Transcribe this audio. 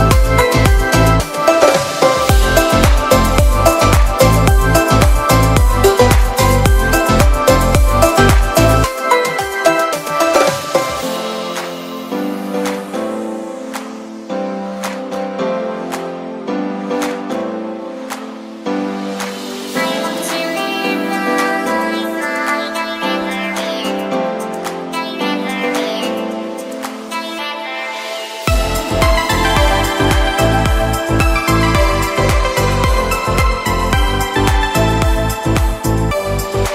(no speech)